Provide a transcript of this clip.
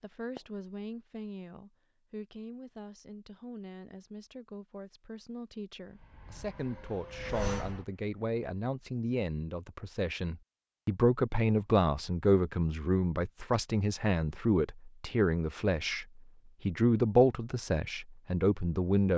The first was Wang Fengyo, who came with us into Honan as Mr. Goforth's personal teacher. A second torch shone under the gateway, announcing the end of the procession. He broke a pane of glass in Govardhan's room by thrusting his hand through it, tearing the flesh. He drew the bolt of the sash and opened the window.